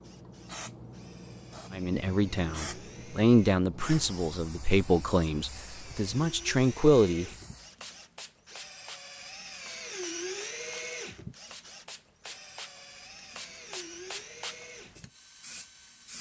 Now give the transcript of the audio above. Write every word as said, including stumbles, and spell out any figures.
time in every town, laying down the principles of the papal claims with as much tranquility